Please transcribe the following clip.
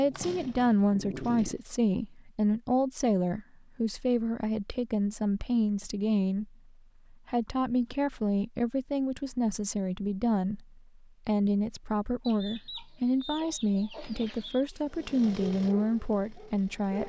I had seen it done once or twice at sea, and an old sailor, whose favor I had taken some pains to gain, had taught me carefully everything which was necessary to be done, and in its proper order, and advised me to take the first opportunity when we were in port, and try it.